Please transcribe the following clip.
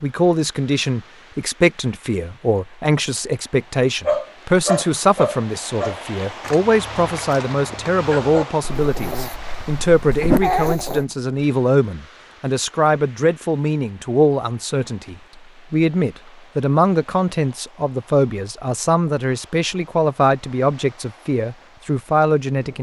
We call this condition expectant fear or anxious expectation. Persons who suffer from this sort of fear always prophesy the most terrible of all possibilities, interpret every coincidence as an evil omen, and ascribe a dreadful meaning to all uncertainty. We admit that among the contents of the phobias are some that are especially qualified to be objects of fear through phylogenetic